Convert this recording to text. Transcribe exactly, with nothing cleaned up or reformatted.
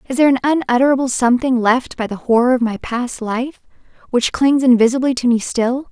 Is there an unutterable something left by the horror of my past life, which clings invisibly to me still?